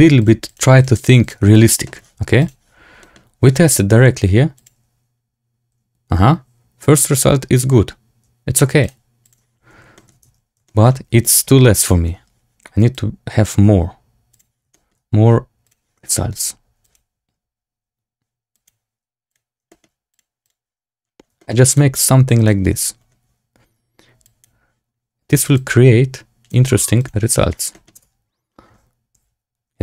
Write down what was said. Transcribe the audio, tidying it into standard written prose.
little bit try to think realistic, okay? We test it directly here. First result is good. It's okay. But it's too less for me. I need to have more results. I just make something like this. This will create interesting results.